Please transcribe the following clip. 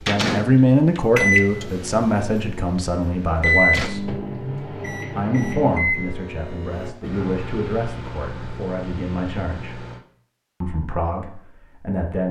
Then every man in the court knew that some message had come suddenly by the wires. I am informed, Mr. Chaffanbrass, that you wish to address the court before I begin my charge. I'm from Prague, and that then